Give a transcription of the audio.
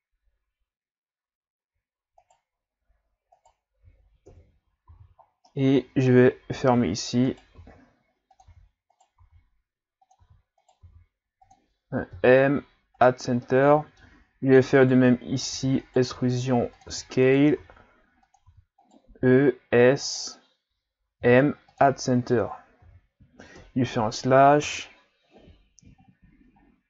Et je vais fermer ici. M, add center. Je vais faire de même ici, extrusion scale. E, S, M, add center. Je fais un slash.